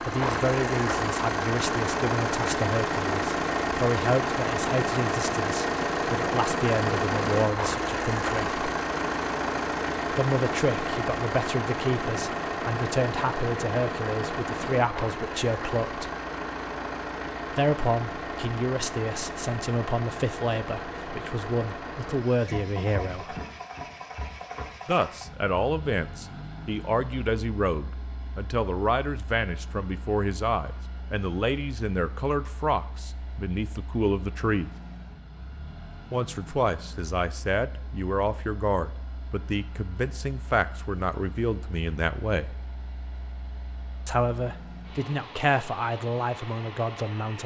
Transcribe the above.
For these very reasons had Eurystheus given a task to Hercules, for he hoped that his hated existence would at last be ended in a war in such a country. Then with a trick he got the better of the keepers, and returned happily to Hercules with the 3 apples which he had plucked. Thereupon King Eurystheus sent him upon the 5th labour, which was one little worthy of a hero. Thus, at all events, he argued as he rode, until the riders vanished from before his eyes, and the ladies in their coloured frocks beneath the cool of the trees. Once or twice, as I sat, you were off your guard, but the convincing facts were not revealed to me in that way. However, did not care for idle life among the gods on Mount